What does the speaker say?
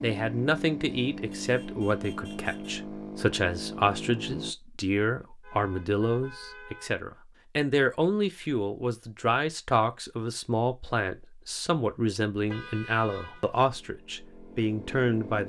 They had nothing to eat except what they could catch, such as ostriches, deer, armadillos, etc. And their only fuel was the dry stalks of a small plant somewhat resembling an aloe, the ostrich being turned by